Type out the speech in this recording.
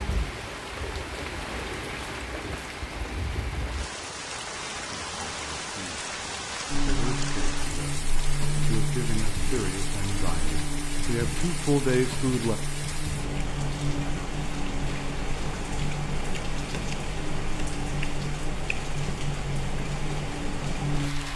She is giving us serious anxiety. We have 2 full days' food left.